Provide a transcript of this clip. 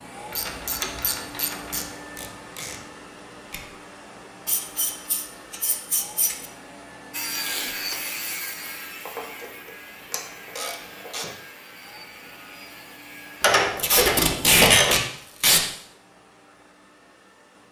(no speech)